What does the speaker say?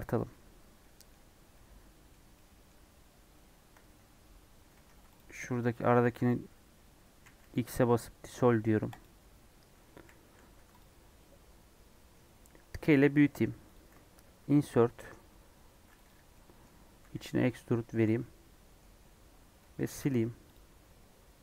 Atalım. Şuradaki aradakini X'e basıp dissolve diyorum. Scale ile büyüteyim. Insert. İçine extrude vereyim. Ve sileyim.